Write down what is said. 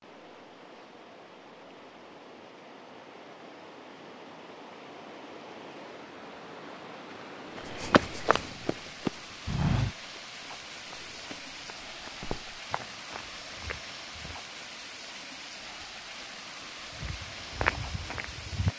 (no speech)